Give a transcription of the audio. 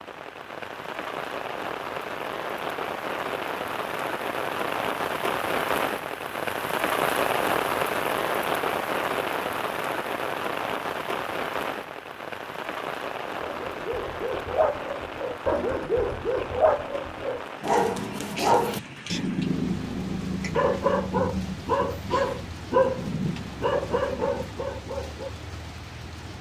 (no speech)